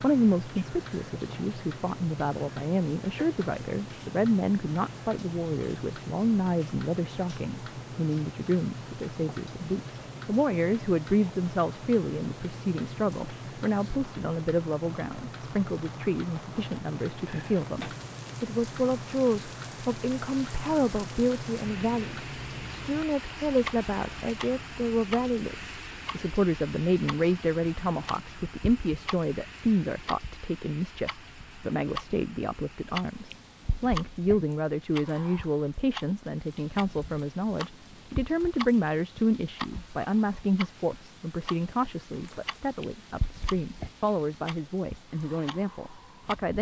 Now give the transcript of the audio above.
One of the most conspicuous of the chiefs who fought in the Battle of Miami assured the writer the red men could not fight the warriors with long knives and leather stockings, meaning the dragoons with their sabers and boots. The warriors, who had breathed themselves freely in the preceding struggle, were now posted on a bit of level ground, sprinkled with trees in sufficient numbers to conceal them. It was full of jewels, of incomparable beauty and value. "Do not kill us, Labarre, as if they were valueless." The supporters of the maiden raised their ready tomahawks with the impious joy that fiends are thought to take in mischief, but Magua stayed the uplifted arms. At length, yielding rather to his unusual impatience than taking counsel from his knowledge, he determined to bring matters to an issue by unmasking his force and proceeding cautiously but steadily up the stream, followers by his voice and his own example. Hawkeye